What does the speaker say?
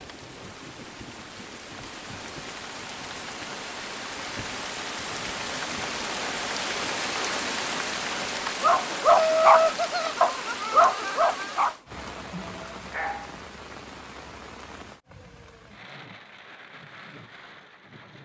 (no speech)